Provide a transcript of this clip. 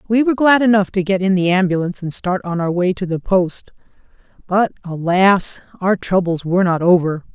We were glad enough to get in the ambulance and start on our way to the post. But, alas, our troubles were not over.